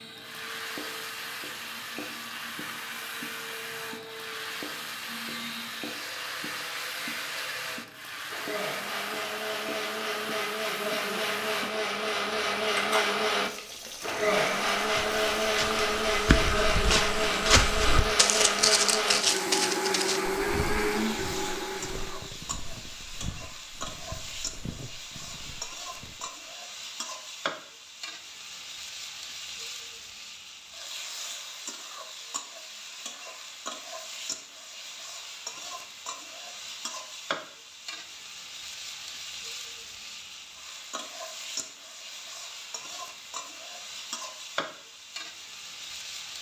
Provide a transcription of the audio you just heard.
(no speech)